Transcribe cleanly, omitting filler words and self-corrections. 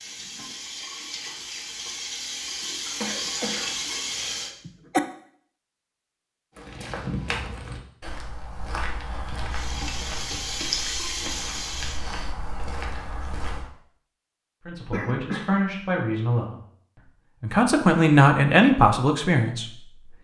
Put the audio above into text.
Principle of which is furnished by reason alone, and consequently not in any possible experience.